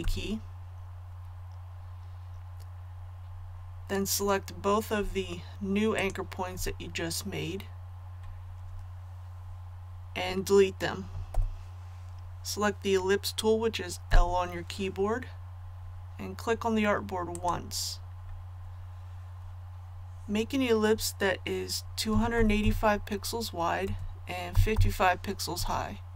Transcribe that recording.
key. Then select both of the new anchor points that you just made and delete them. Select the ellipse tool, which is L on your keyboard, and click on the artboard once. Make an ellipse that is 285 pixels wide and 55 pixels high.